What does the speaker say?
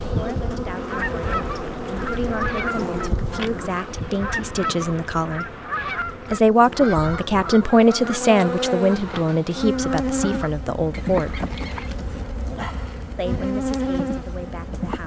Laura lifted out the embroidery and putting on her thimble took a few exact, dainty stitches in the collar. As they walked along, the captain pointed to the sand which the wind had blown into heaps about the seafront of the old fort. When Mrs. Hayes led the way back to the house,